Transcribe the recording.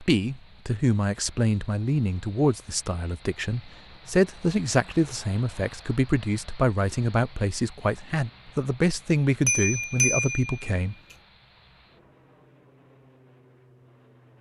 B, to whom I explained my leaning towards this style of diction, said that exactly the same effect could be produced by writing about places quite had, that the best thing we could do when the other people came